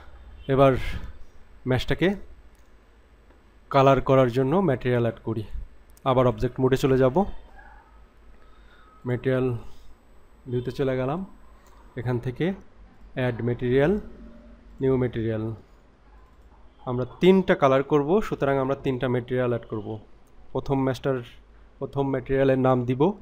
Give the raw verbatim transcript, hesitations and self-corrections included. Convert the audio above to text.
এবার ম্যাশটাকে কালার করার জন্য ম্যাটেরিয়াল অ্যাড করি। আবার অবজেক্ট মোডে চলে যাব, ম্যাটেরিয়াল ভিউতে চলে গেলাম, এখান থেকে অ্যাড ম্যাটেরিয়াল, নিউ ম্যাটেরিয়াল। আমরা তিনটা কালার করব, সুতরাং আমরা তিনটা ম্যাটেরিয়াল অ্যাড করব। প্রথম ম্যাশটার প্রথম ম্যাটেরিয়ালের নাম দিব